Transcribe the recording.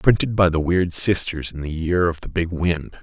Printed by the Weird Sisters in the year of the Big Wind.